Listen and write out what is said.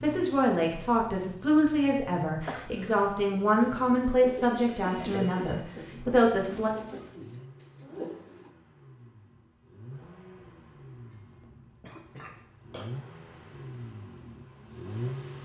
Mrs. Roylake talked as fluently as ever, exhausting one commonplace subject after another, without the slightest